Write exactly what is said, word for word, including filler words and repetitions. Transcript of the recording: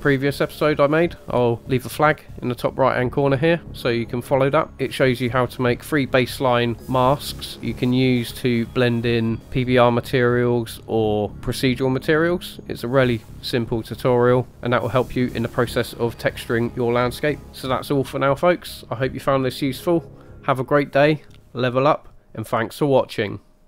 previous episode I made. I'll leave a flag in the top right hand corner here so you can follow that. It shows you how to make three baseline masks you can use to blend in P B R materials or procedural materials. It's a really simple tutorial and that will help you in the process of texturing your landscape. So that's all for now, folks. I hope you found this useful. Have a great day, level up, and thanks for watching.